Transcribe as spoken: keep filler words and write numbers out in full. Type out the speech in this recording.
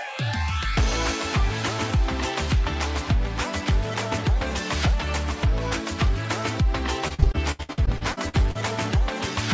(no speech)